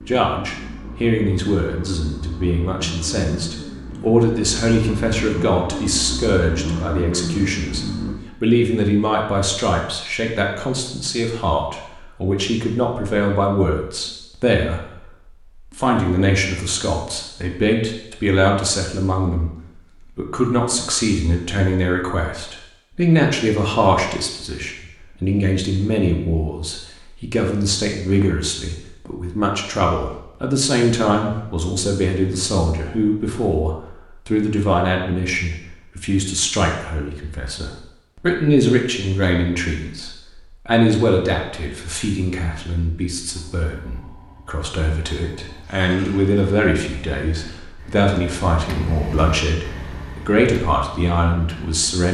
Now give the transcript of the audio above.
judge, hearing these words and being much incensed, ordered this holy confessor of God to be scourged by the executioners, believing that he might by stripes shake that constancy of heart on which he could not prevail by words. There, finding the nation of the Scots, they begged to be allowed to settle among them, but could not succeed in obtaining their request. Being naturally of a harsh disposition and engaged in many wars, he governed the state rigorously, but with much trouble. At the same time was also beheaded the soldier who, before, through the divine admonition, refused to strike the holy confessor. Britain is rich in grain and trees, and is well adapted for feeding cattle and beasts of burden. Crossed over to it, and within a very few days, without any fighting or bloodshed, the greater part of the island was surrendered